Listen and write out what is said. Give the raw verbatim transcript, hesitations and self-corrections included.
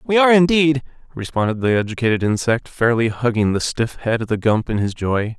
"We are indeed," responded the educated insect, fairly hugging the stiff head of the Gump in his joy.